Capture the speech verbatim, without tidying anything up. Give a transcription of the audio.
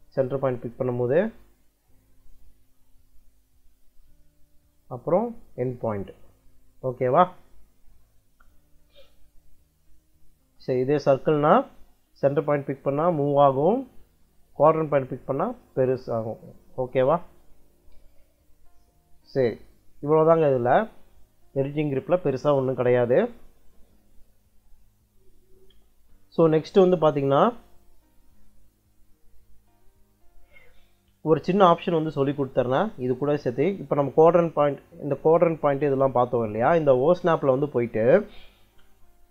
centre point big பண்ணும்போது அப்புறம் end point ஓகேவா சரி இதே சர்க்கிள்னா சென்டர் பாயிண்ட் பிக் பண்ணால் மூவ் ஆகும் குவாட்ரண்ட் பாயிண்ட் பிக் பண்ணால் பெருசு ஆகும் ஓகேவா சரி இவ்வளோதாங்க இதில் எடிட்டிங் கிரிப்பில் பெருசாக ஒன்றும் கிடையாது ஸோ நெக்ஸ்ட்டு வந்து பார்த்திங்கன்னா ஒரு சின்ன ஆப்ஷன் வந்து சொல்லி கொடுத்துறேன் இது கூட சேர்த்து இப்போ நம்ம குவாட்ரண்ட் பாயிண்ட் இந்த குவாட்ரண்ட் பாயிண்ட் இதெல்லாம் பார்த்தோம் இல்லையா இந்த ஓ ஸ்னாப்பில் வந்து போயிட்டு